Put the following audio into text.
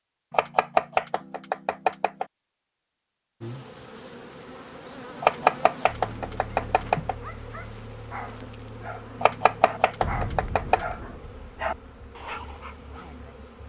(no speech)